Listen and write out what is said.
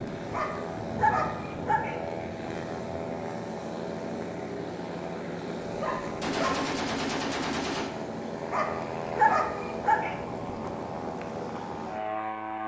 (no speech)